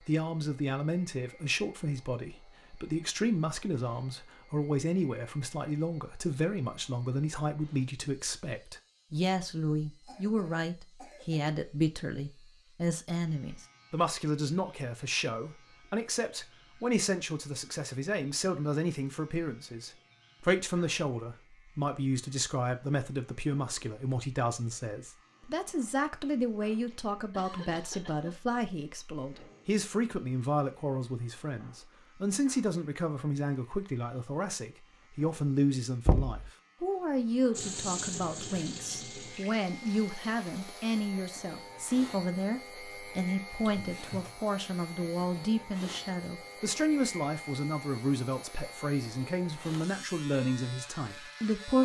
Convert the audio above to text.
The arms of the Alimentive are short for his body, but the extreme muscular's arms are always anywhere from slightly longer to very much longer than his height would lead you to expect. Yes, Louis, you were right, he added bitterly, as enemies. The muscular does not care for show, and except when essential to the success of his aim, seldom does anything for appearances. Straight from the shoulder might be used to describe the method of the pure muscular in what he does and says. That's exactly the way you talk about Betsy Butterfly, he exploded. He is frequently in violent quarrels with his friends, and since he doesn't recover from his anger quickly like the thoracic, he often loses them for life. Who are you to talk about wings, when you haven't any yourself? See over there? And he pointed to a portion of the wall deep in the shadow. The strenuous life was another of Roosevelt's pet phrases and came from the natural learnings of his time. The poor